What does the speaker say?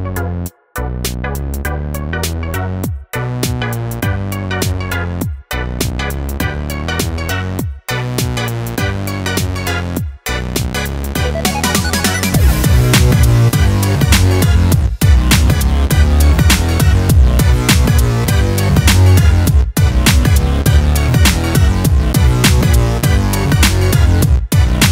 (no speech)